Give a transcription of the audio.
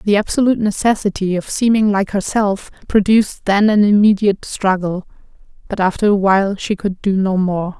The absolute necessity of seeming like herself produced then an immediate struggle, but after a while she could do no more.